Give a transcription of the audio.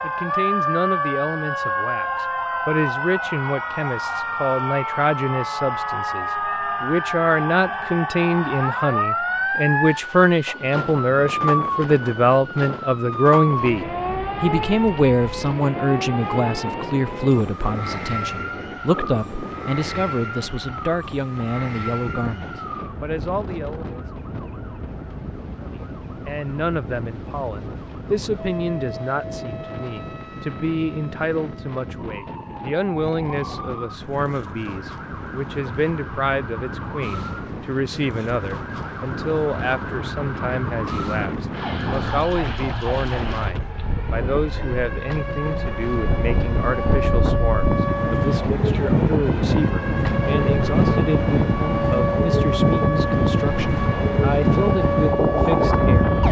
It contains none of the elements of wax, but is rich in what chemists call nitrogenous substances, which are not contained in honey, and which furnish ample nourishment for the development of the growing bee. He became aware of someone urging a glass of clear fluid upon his attention, looked up, and discovered this was a dark young man in a yellow garment. But as all the elements of wax are contained in honey, and none of them in pollen, this opinion does not seem to me to be entitled to much weight. The unwillingness of a swarm of bees, which has been deprived of its queen, to receive another, until after some time has elapsed, must always be borne in mind by those who have anything to do with making artificial swarms of this mixture under a receiver, and exhausted it with one of Mr. Smeaton's construction. I filled it with fixed air.